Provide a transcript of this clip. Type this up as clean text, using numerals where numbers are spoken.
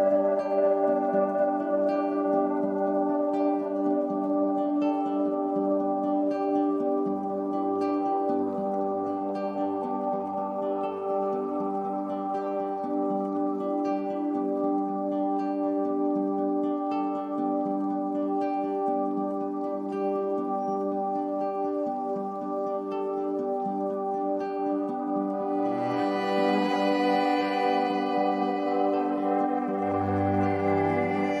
(no speech)